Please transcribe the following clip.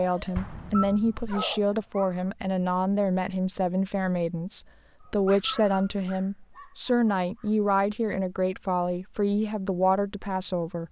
failed him, and then he put his shield afore him, and anon there met him 7 fair maidens, the which said unto him: Sir knight, ye ride here in a great folly, for ye have the water to pass over.